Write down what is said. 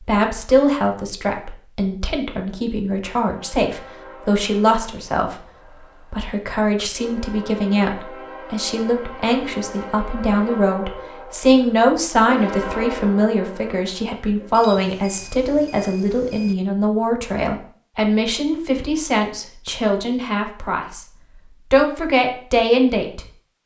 Babs still held the strap, intent on keeping her charge safe, though she lost herself. But her courage seemed to be giving out, as she looked anxiously up and down the road, seeing no sign of the 3 familiar figures she had been following as steadily as a little Indian on the war trail. Admission 50 cents, children half price. Don't forget day and date.